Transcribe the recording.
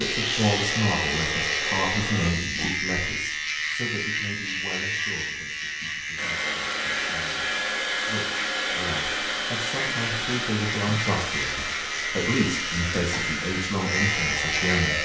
It's a smallest marble letters are his name in big letters, so that it may be well insured against the which, alas, have sometimes proved a little untrustworthy, at least in the face of the age-long influence of piano.